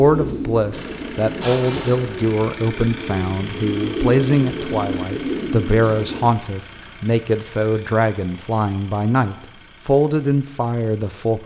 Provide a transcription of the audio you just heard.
Lord of Bliss, that old ill-doer open-found, who, blazing at twilight, the barrows haunteth, naked foe dragon flying by night, folded in fire the folk